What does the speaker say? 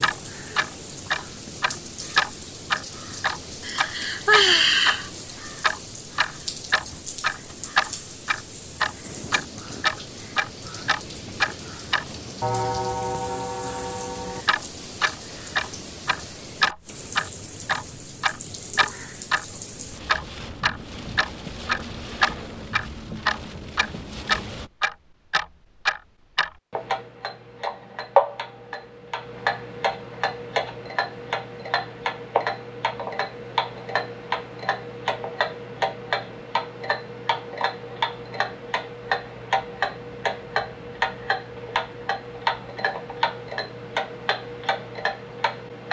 (no speech)